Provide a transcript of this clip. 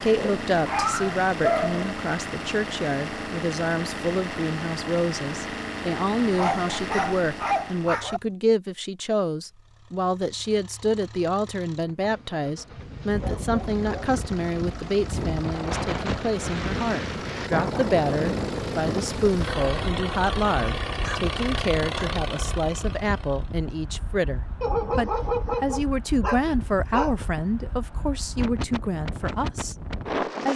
Kate looked up to see Robert coming across the churchyard with his arms full of greenhouse roses. They all knew how she could work and what she could give if she chose, while that she had stood at the altar and been baptized meant that something not customary with the Bates family was taking place in her heart. Drop the batter by the spoonful into hot lard, taking care to have a slice of apple in each fritter. But as you were too grand for our friend, of course you were too grand for us.